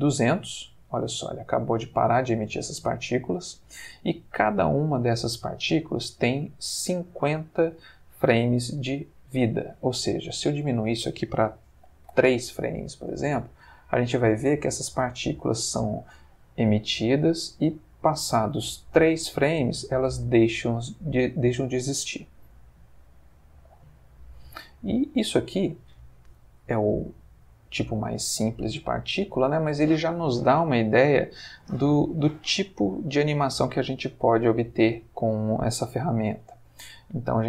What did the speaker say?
200, olha só, ele acabou de parar de emitir essas partículas, e cada uma dessas partículas tem 50 frames de vida. Ou seja, se eu diminuir isso aqui para 3 frames, por exemplo, a gente vai ver que essas partículas são emitidas e passados 3 frames, elas deixam de existir. E isso aqui é o tipo mais simples de partícula, né? Mas ele já nos dá uma ideia do tipo de animação que a gente pode obter com essa ferramenta. Então,